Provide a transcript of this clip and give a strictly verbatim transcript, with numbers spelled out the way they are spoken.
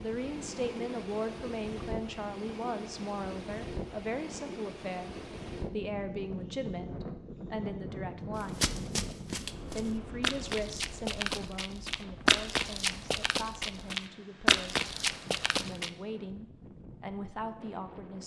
The reinstatement of Lord Fermain Clancharlie was, moreover, a very simple affair, the heir being legitimate, and in the direct line. Then he freed his wrists and ankle bones from the false chains that fastened him to the pillars, and then in waiting, and without the awkwardness